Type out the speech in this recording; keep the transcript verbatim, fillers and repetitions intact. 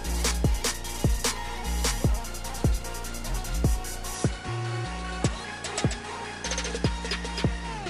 (no speech)